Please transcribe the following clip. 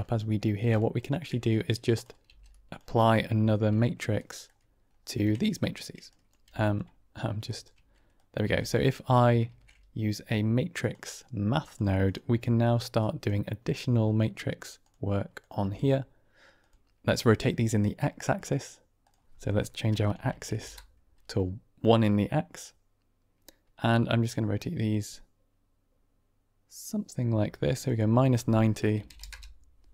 as we do here, what we can actually do is just apply another matrix to these matrices. There we go. So if I use a matrix math node, we can now start doing additional matrix work on here. Let's rotate these in the x-axis. So let's change our axis to 1 in the x. And I'm just going to rotate these something like this. So we go -90.